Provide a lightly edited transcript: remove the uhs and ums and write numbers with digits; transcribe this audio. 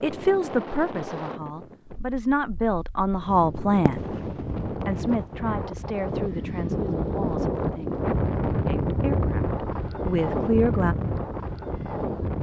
It fills the purpose of a hall, but is not built on the hall plan." And Smith tried to stare through the translucent walls of the thing. "Aircraft with clear glass."